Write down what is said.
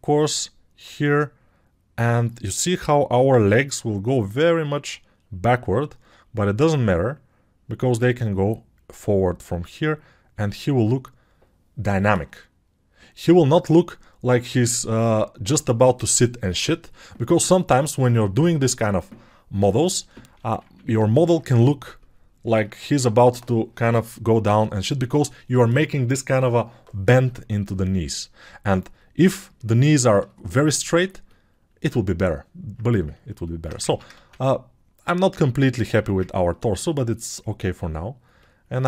course here, and you see how our legs will go very much backward, but it doesn't matter because they can go forward from here, and he will look dynamic. He will not look like he's just about to sit and shit, because sometimes when you're doing this kind of models, your model can look like he's about to kind of go down and shit, because you are making this kind of a bend into the knees. And if the knees are very straight, it will be better. Believe me, it will be better. So I'm not completely happy with our torso, but it's okay for now. And